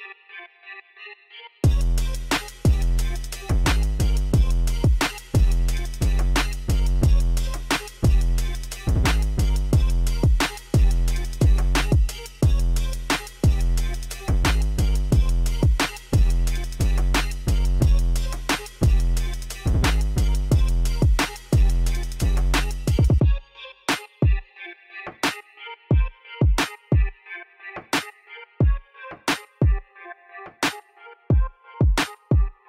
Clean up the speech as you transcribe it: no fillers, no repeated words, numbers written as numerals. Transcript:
(no speech)